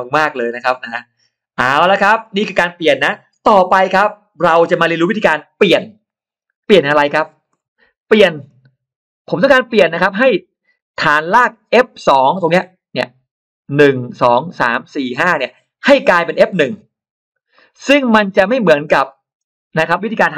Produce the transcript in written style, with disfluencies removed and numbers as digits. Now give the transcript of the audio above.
มากๆเลยนะครับนะเอาละครับนี่คือการเปลี่ยนนะต่อไปครับเราจะมาเรียนรู้วิธีการเปลี่ยนอะไรครับเปลี่ยนผมต้องการเปลี่ยนนะครับให้ฐานราก F2 ตรงเนี้ยเนี่ย1 2 3 4 5เนี่ยให้กลายเป็น F1 ซึ่งมันจะไม่เหมือนกับนะครับวิธีการ